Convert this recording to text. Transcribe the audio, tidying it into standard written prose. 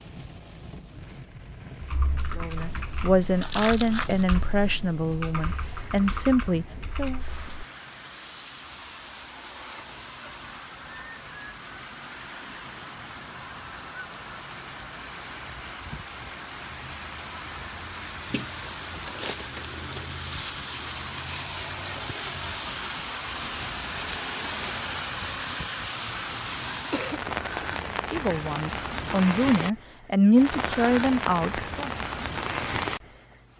Rona was an ardent and impressionable woman, and simply evil ones on Gunnar and mean to carry them out.